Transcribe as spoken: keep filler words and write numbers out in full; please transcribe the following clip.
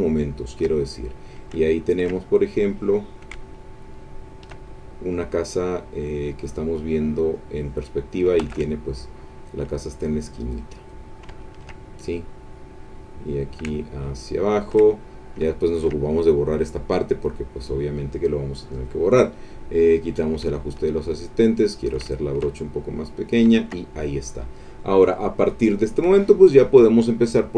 momentos, quiero decir. Y ahí tenemos, por ejemplo, una casa eh, que estamos viendo en perspectiva y tiene, pues, la casa está en la esquinita, ¿sí? Y aquí hacia abajo, ya después nos ocupamos de borrar esta parte porque, pues, obviamente que lo vamos a tener que borrar. Eh, quitamos el ajuste de los asistentes, quiero hacer la brocha un poco más pequeña y ahí está. Ahora, a partir de este momento, pues ya podemos empezar por